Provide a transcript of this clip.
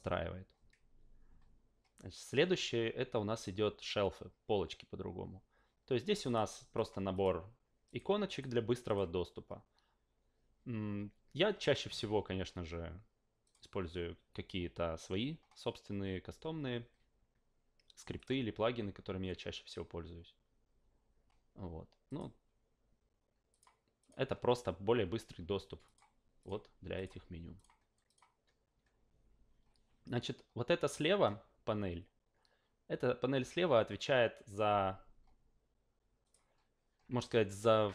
устраивает. Значит, следующее это у нас идет шелфы, полочки по-другому. То есть здесь у нас просто набор иконочек для быстрого доступа. Я чаще всего, конечно же, использую какие-то свои собственные кастомные скрипты или плагины, которыми я чаще всего пользуюсь. Вот. Ну, это просто более быстрый доступ вот для этих меню. Значит, вот это слева панель. Эта панель слева отвечает за, можно сказать, за